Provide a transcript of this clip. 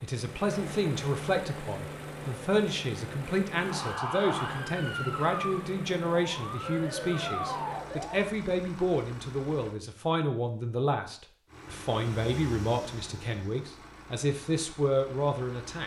It is a pleasant theme to reflect upon, and furnishes a complete answer to those who contend for the gradual degeneration of the human species, that every baby born into the world is a finer one than the last. "A fine baby," remarked Mr. Kenwigs, as if this were rather an attack